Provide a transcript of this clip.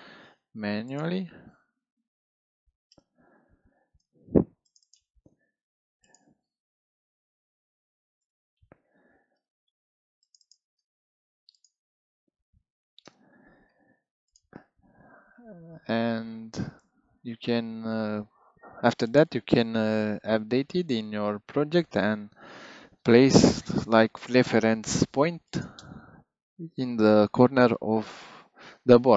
manually. And you can after that you can update it in your project and place like reference point in the corner of the board.